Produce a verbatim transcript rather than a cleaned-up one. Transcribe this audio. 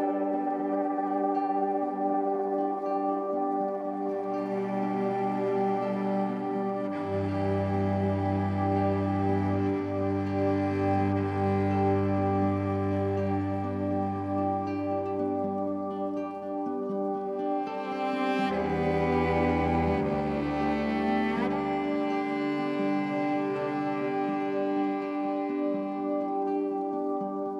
(no speech)